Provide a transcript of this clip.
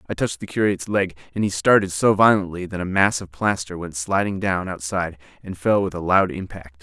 I touched the curate's leg, and he started so violently that a mass of plaster went sliding down outside and fell with a loud impact.